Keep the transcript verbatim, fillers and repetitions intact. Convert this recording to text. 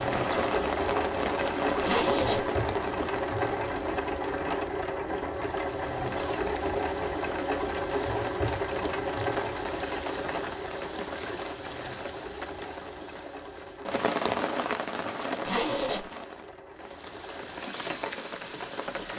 (no speech)